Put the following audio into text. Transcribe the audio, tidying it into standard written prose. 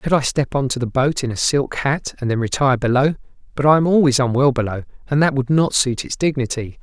Could I step onto the boat in a silk hat and then retire below? But I am always unwell below, and that would not suit its dignity.